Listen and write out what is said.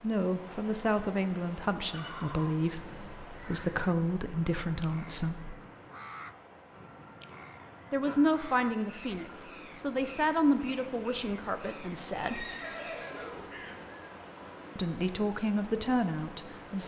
No, from the south of England, Hampshire, I believe, was the cold, indifferent answer. There was no finding the phoenix, so they sat on the beautiful wishing carpet and said, "Didn't he talking of the turnout, and